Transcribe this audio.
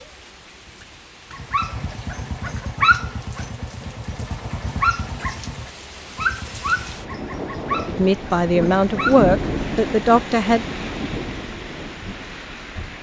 Admit by the amount of work that the doctor had